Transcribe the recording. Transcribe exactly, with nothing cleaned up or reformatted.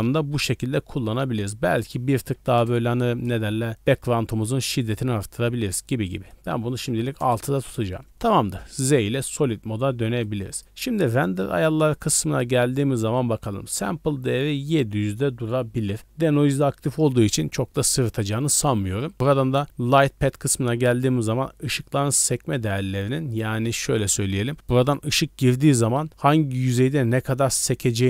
da bu şekilde kullanabiliriz. Belki bir tık daha böyle hani ne derler, background'umuzun şiddetini arttırabiliriz gibi gibi. Ben bunu şimdilik altıda tutacağım. Tamamdır. Z ile solid moda dönebiliriz. Şimdi render ayarlar kısmına geldiğimiz zaman bakalım. Sample değeri yedi yüzde durabilir. Denoise aktif olduğu için çok da sırıtacağını sanmıyorum. Buradan da light path kısmına geldiğimiz zaman ışıkların sekme değerlerinin, yani şöyle söyleyelim. Buradan ışık girdiği zaman hangi yüzeyde ne kadar sekeceğini